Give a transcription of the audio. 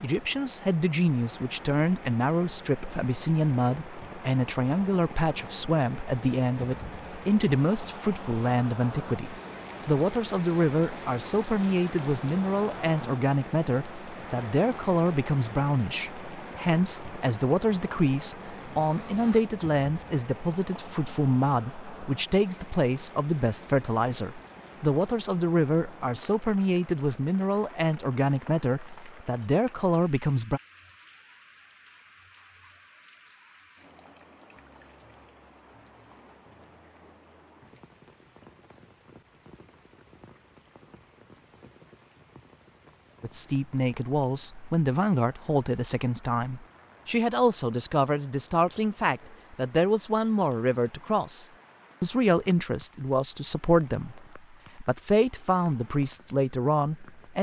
Egyptians had the genius which turned a narrow strip of Abyssinian mud and a triangular patch of swamp at the end of it into the most fruitful land of antiquity. The waters of the river are so permeated with mineral and organic matter that their color becomes brownish. Hence, as the waters decrease, on inundated lands is deposited fruitful mud, which takes the place of the best fertilizer. The waters of the river are so permeated with mineral and organic matter that their color becomes brown. With steep naked walls when the vanguard halted a second time. She had also discovered the startling fact that there was one more river to cross, whose real interest it was to support them. But fate found the priests later on